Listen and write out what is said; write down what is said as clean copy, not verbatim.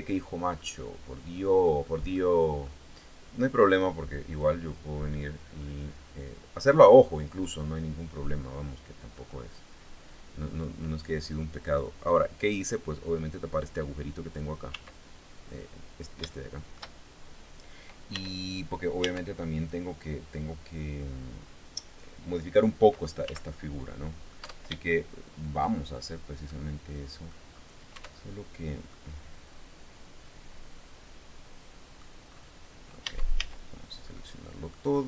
¿Qué dijo macho? Por Dios. No hay problema porque igual yo puedo venir y hacerlo a ojo incluso, no hay ningún problema, vamos, que tampoco es. No es que haya sido un pecado. Ahora, ¿qué hice? Pues obviamente tapar este agujerito que tengo acá. Este de acá. Y porque obviamente también tengo que modificar un poco esta figura, ¿no? Así que vamos a hacer precisamente eso. Solo que... Ok, vamos a seleccionarlo todo.